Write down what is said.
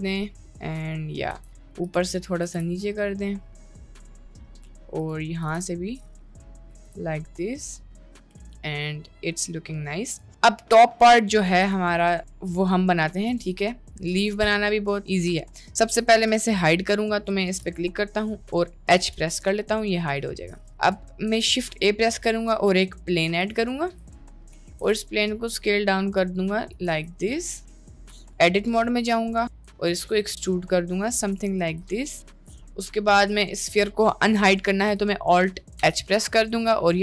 दें एंड या ऊपर से थोड़ा सा नीचे कर दें और यहाँ से भी like this and it's looking nice. अब टॉप पार्ट जो है हमारा वो हम बनाते हैं, ठीक है। लीव बनाना भी बहुत इजी है। सबसे पहले मैं इसे हाइड करूंगा, तो मैं इस पर क्लिक करता हूँ और H प्रेस कर लेता हूँ, ये हाइड हो जाएगा। अब मैं शिफ्ट A प्रेस करूंगा और एक प्लेन ऐड करूंगा और इस प्लेन को स्केल डाउन कर दूंगा लाइक दिस। एडिट मोड में जाऊंगा और इसको एक्सट्रूड कर दूंगा समथिंग लाइक दिस। उसके बाद में स्फीयर को अनहाइड करना है तो मैं Alt H प्रेस कर दूंगा और